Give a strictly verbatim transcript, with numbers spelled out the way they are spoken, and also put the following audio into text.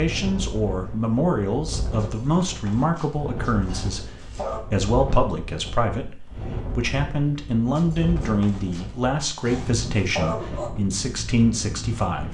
or memorials of the most remarkable occurrences, as well public as private, which happened in London during the last Great Visitation in sixteen sixty-five.